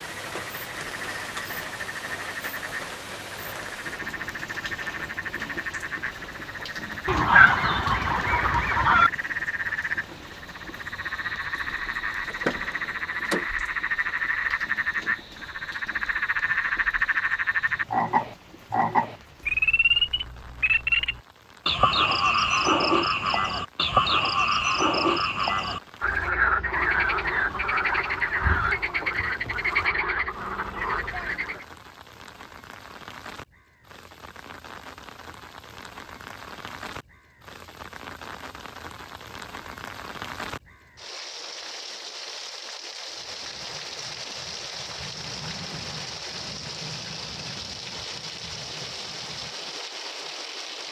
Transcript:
(no speech)